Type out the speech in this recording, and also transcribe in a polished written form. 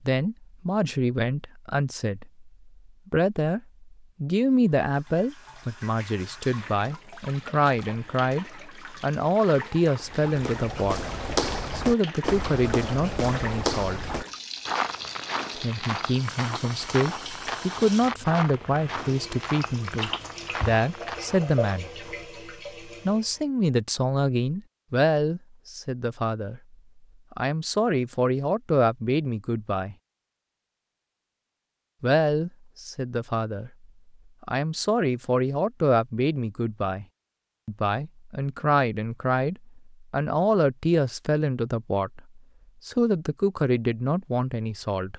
Then Marjorie went and said, "Brother, give me the apple." But Marjorie stood by and cried, and all her tears fell into the pot, so that the cookery did not want any salt. When he came home from school, he could not find a quiet place to peep into. "There," said the man, "now sing me that song again." "Well," said the father, "I am sorry, for he ought to have bade me goodbye." "Well," said the father, "I am sorry, for he ought to have bade me goodbye." And cried, and all her tears fell into the pot, so that the cookery did not want any salt.